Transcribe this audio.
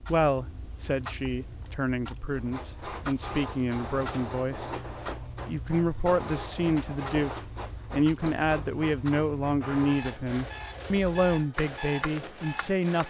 "Well," said she, turning to Prudence, and speaking in a broken voice, "you can report this scene to the duke, and you can add that we have no longer need of him. Leave me alone, big baby, and say nothing.